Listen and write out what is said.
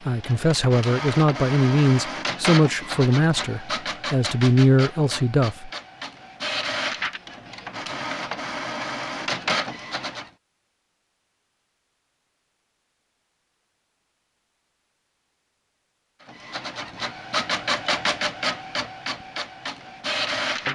I confess, however, it was not by any means so much for the master as to be near Elsie Duff.